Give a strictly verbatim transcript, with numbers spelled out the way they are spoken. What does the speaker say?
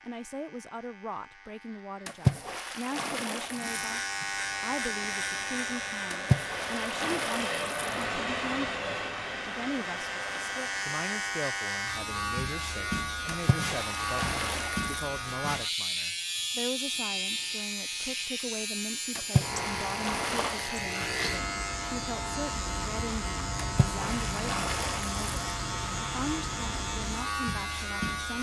and I say it was utter rot breaking the water jug. And as for the missionary box, I believe it's a treason crime, and I shouldn't wonder if it should be hanged for it, if any of us was to slip. The minor scale form having a major six and major seventh above it would be called melodic minor. There was a silence, during which Cook took away the mincy plates and brought in the fruitful pudding with the chips. He felt certain that red Indians would be round the right and over. The farmer's cat did not come back till after sun